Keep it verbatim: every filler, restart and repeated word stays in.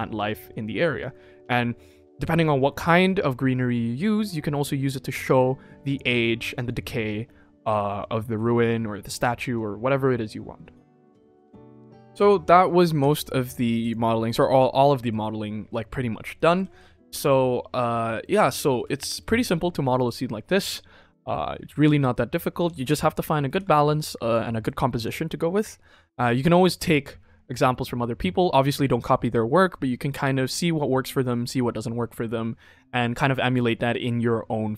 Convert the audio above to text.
plant life in the area. And depending on what kind of greenery you use, you can also use it to show the age and the decay uh, of the ruin or the statue or whatever it is you want. So that was most of the modeling, so all, all of the modeling like pretty much done. So uh, yeah, so it's pretty simple to model a scene like this. Uh, it's really not that difficult. You just have to find a good balance uh, and a good composition to go with. Uh, you can always take examples from other people. Obviously don't copy their work, but you can kind of see what works for them, see what doesn't work for them, and kind of emulate that in your own